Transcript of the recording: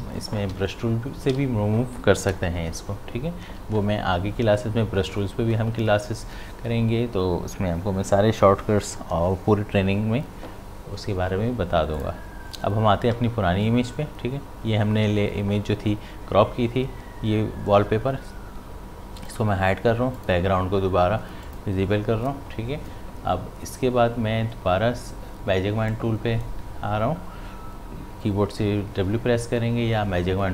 इसमें brush tool से भी रिमूव कर सकते हैं इसको, ठीक है। वो मैं आगे की क्लासेस में ब्रश टूल्स पे भी हम क्लासेस करेंगे, तो उसमें हमको मैं सारे शॉर्टकट्स और पूरी ट्रेनिंग में उसके बारे में बता दूंगा। अब हम आते हैं अपनी पुरानी इमेज पे, ठीक है। ये हमने इमेज जो थी क्रॉप की थी, ये वॉलपेपर, इसको मैं हाइड कर रहा हूँ, बैकग्राउंड को दोबारा विजिबल कर रहा हूँ, ठीक है। अब इसके बाद मैं दोबारा मैजिक माउंट टूल पे आ रहा हूँ, कीबोर्ड से W प्रेस करेंगे या मैजिक माउंट